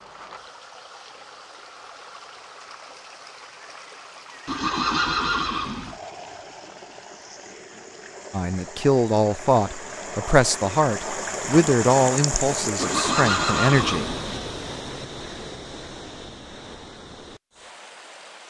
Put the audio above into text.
That killed all thought, oppressed the heart, withered all impulses of strength and energy.